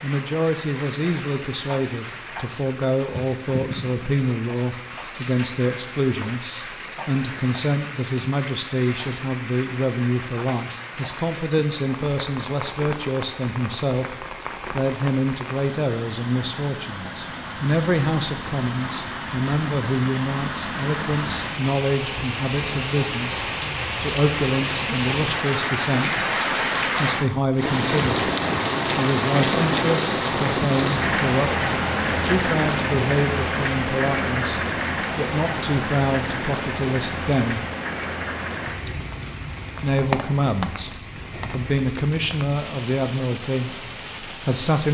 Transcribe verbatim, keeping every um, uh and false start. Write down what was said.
The majority was easily persuaded to forego all thoughts of a penal law against the exclusionists, and to consent that His Majesty should have the revenue for life. His confidence in persons less virtuous than himself led him into great errors and misfortunes. In every House of Commons, a member who unites eloquence, knowledge and habits of business to opulence and illustrious descent must be highly considered. He was licentious, profane, corrupt, too proud to behave with common politeness, but not too proud to pocket illicit gain. Naval Commands, had been a Commissioner of the Admiralty, had sat in